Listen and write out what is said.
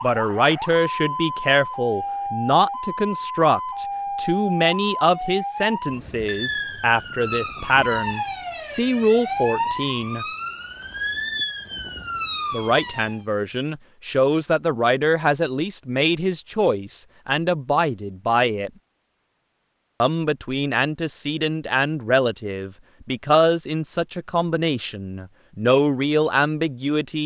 but a writer should be careful not to construct too many of his sentences after this pattern. See Rule 14. The right-hand version shows that the writer has at least made his choice and abided by it. Between antecedent and relative, because in such a combination, no real ambiguity